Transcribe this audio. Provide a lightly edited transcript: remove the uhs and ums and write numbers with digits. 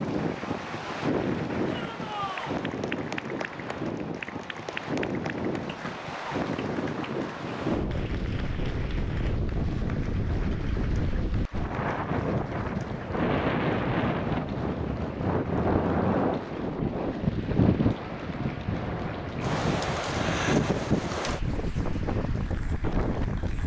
(no speech)